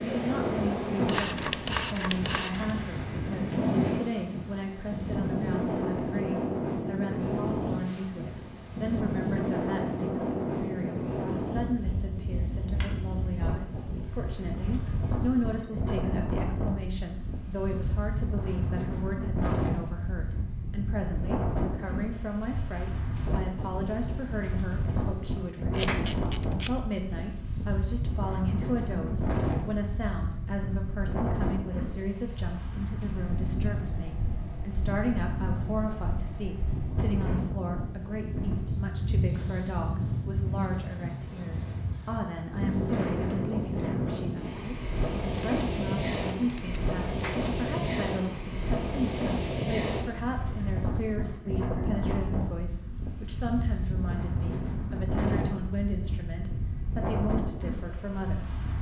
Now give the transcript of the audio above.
I did not really squeeze it only by half-hertz, because today, when I pressed it on the ground instead of the grave, I ran a small thorn into it. Then the remembrance of that scene of Muriel brought a sudden mist of tears into her lovely eyes. Fortunately, no notice was taken of the exclamation, though it was hard to believe that her words had not been overheard. And presently, recovering from my fright, I apologized for hurting her and hoped she would forgive me. About midnight, I was just falling into a doze when a sound, as of a person coming with a series of jumps into the room, disturbed me. And starting up, I was horrified to see, sitting on the floor, a great beast much too big for a dog, with large erect ears. "Ah, then, I am sorry I must leave you now," she answered. Bright's mouth was weakly happy. Perhaps that little speech had pleased her, but it was perhaps in their clear, sweet, penetrating voice, which sometimes reminded me of a tender-toned wind instrument, that they most differed from others.